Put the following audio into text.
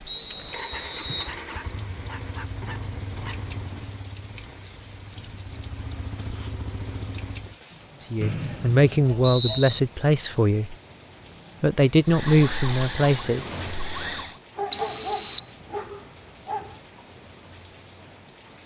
You and making the world a blessed place for you. But they did not move from their places.